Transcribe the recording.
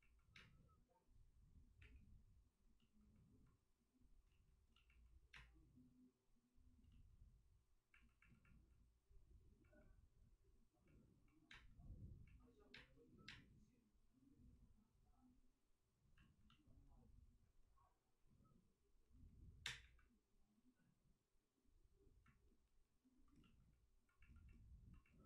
(no speech)